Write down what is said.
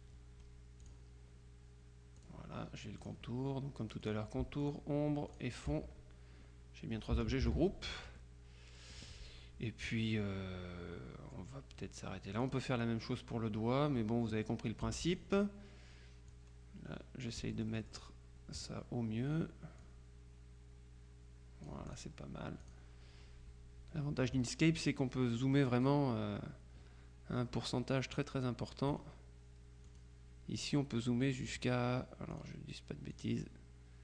Voilà, j'ai le contour, donc comme tout à l'heure, contour, ombre et fond. J'ai bien 3 objets, je groupe. Et puis, on va peut-être s'arrêter là. On peut faire la même chose pour le doigt, mais bon, vous avez compris le principe. Là, j'essaye de mettre ça au mieux. Voilà, c'est pas mal. L'avantage d'Inkscape, c'est qu'on peut zoomer vraiment à un pourcentage très très important. Ici, on peut zoomer jusqu'à, alors je ne dis pas de bêtises,